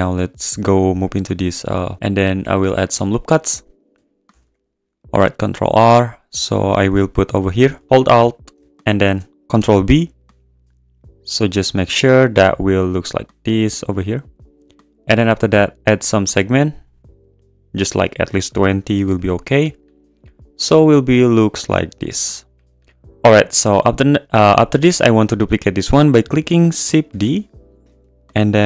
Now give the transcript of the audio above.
Now let's go move into this and then I will add some loop cuts. Alright, Control R. So I will put over here, hold Alt and then Control B. So just make sure that will looks like this over here. And then after that, add some segment, just like at least 20 will be okay. So will be looks like this. Alright, so after this, I want to duplicate this one by clicking Shift D and then